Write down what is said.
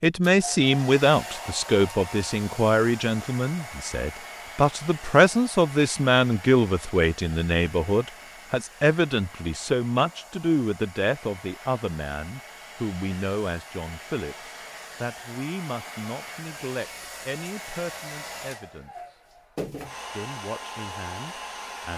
"It may seem without the scope of this inquiry, gentlemen," he said, "but the presence of this man Gilverthwaite in the neighbourhood has evidently so much to do with the death of the other man, whom we know as John Phillips, that we must not neglect any pertinent evidence." "Then watch in hand, and